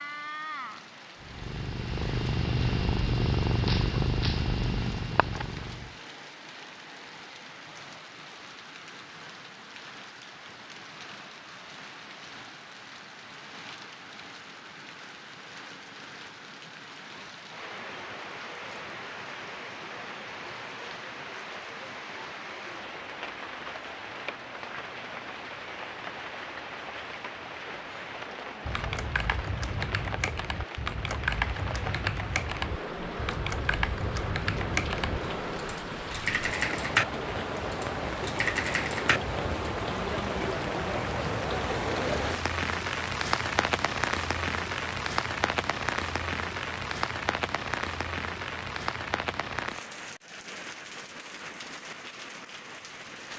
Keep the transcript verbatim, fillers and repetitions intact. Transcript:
(no speech)